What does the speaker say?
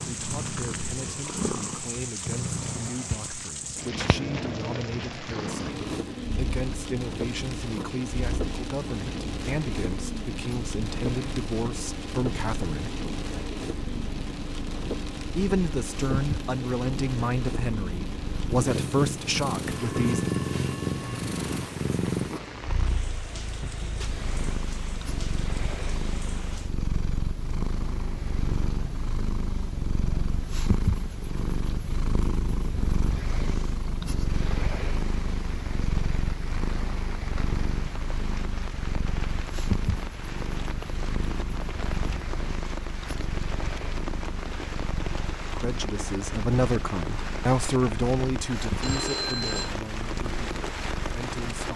They taught their penitents to claim against new doctrines, which she denominated heresy, against innovations in ecclesiastical government, and against the king's intended divorce from Catherine. Even the stern, unrelenting mind of Henry was at first shocked with these prejudices of another kind, now served only to diffuse it the more among the people, and to install